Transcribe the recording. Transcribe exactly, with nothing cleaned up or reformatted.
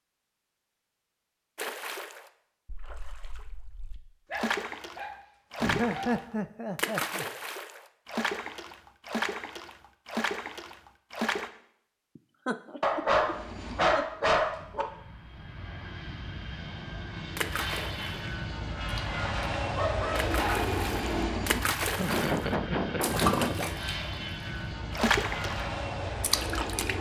(no speech)